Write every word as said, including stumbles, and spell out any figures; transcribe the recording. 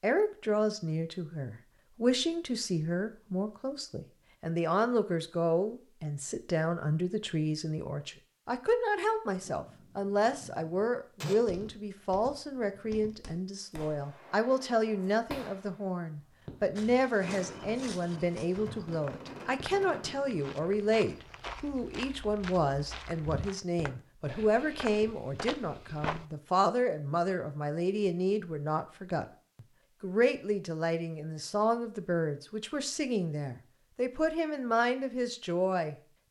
Eric draws near to her, wishing to see her more closely, and the onlookers go and sit down under the trees in the orchard. I could not help myself, unless I were willing to be false and recreant and disloyal. I will tell you nothing of the horn, but never has anyone been able to blow it. I cannot tell you or relate who each one was and what his name, but whoever came or did not come, the father and mother of my Lady Enid were not forgotten. Greatly delighting in the song of the birds which were singing there, they put him in mind of his joy.